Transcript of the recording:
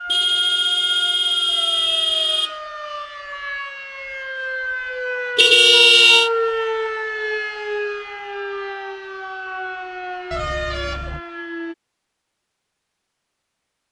(no speech)